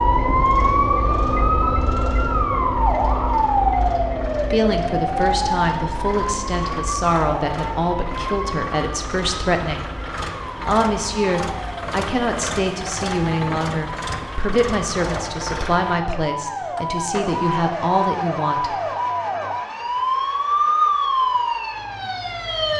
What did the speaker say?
Feeling for the first time the full extent of the sorrow that had all but killed her at its first threatening. "Ah, monsieur, I cannot stay to see you any longer. Permit my servants to supply my place, and to see that you have all that you want."